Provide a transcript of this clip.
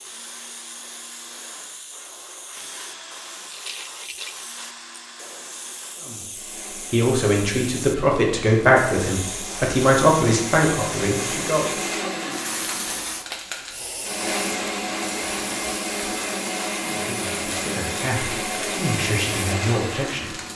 He also entreated the prophet to go back with him, that he might offer his thank offering to God. Interesting, I have no objection.